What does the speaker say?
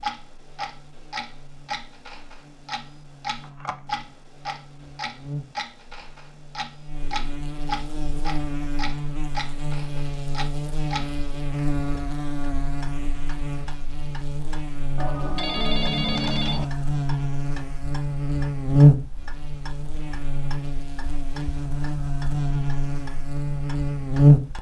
(no speech)